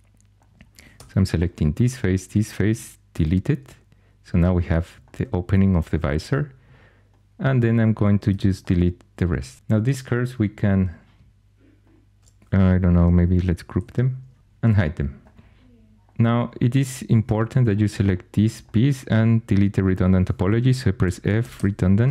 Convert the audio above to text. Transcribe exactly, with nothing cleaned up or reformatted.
So I'm selecting this face, this face, delete it. So now we have the opening of the visor, and then I'm going to just delete the rest. Now these curves we can, uh, I don't know, maybe let's group them and hide them. Now it is important that you select this piece and delete the redundant topology. So I press F, redundant.